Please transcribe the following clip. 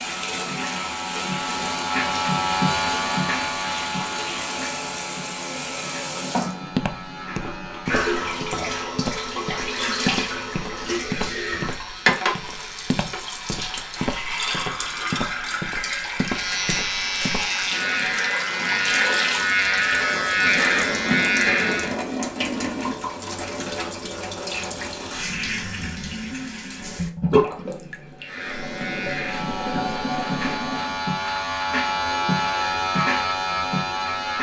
(no speech)